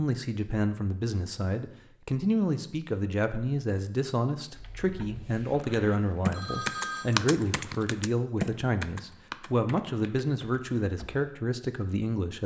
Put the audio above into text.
only see Japan from the business side, continually speak of the Japanese as dishonest, tricky, and altogether unreliable, and greatly prefer to deal with the Chinese, who have much of the business virtue that is characteristic of the English